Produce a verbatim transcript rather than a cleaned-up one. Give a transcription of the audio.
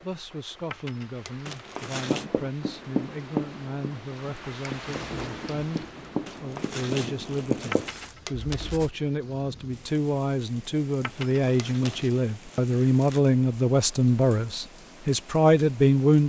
Thus was Scotland governed by that prince whom ignorant men have represented as a friend of religious liberty, whose misfortune it was to be too wise and too good for the age in which he lived. By the remodelling of the western boroughs his pride had been wounded